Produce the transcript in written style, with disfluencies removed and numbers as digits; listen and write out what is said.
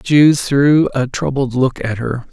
Jews threw a troubled look at her.